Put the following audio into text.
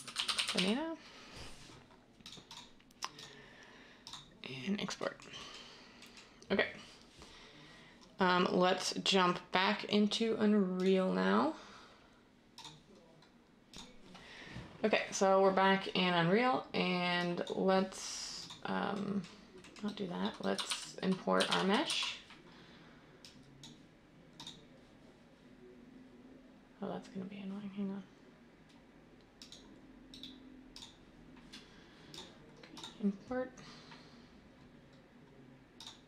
banana, and export. Okay. Let's jump back into Unreal now. Okay, so we're back in Unreal, and let's not do that. Let's import our mesh. Oh, that's going to be annoying. Hang on. Okay, import.